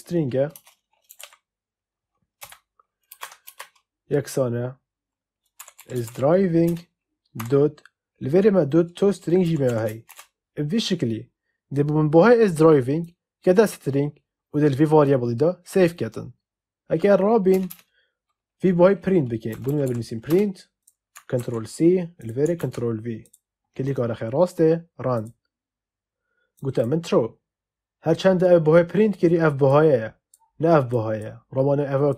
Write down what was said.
string'e yeksane is driving dot لفيرما دوت تو string جيما هاي بفي شكلي دي من بوهاي is driving كدا string ودل في variable دا save كاتن اگر رابين في بوهاي print بكين بنونا بالمسين print control C الفيري control V كليك على خير راسته run قلت من true هر چند اف بوهاي print كري اف بوهاي نا اف بوهاي رمانه اف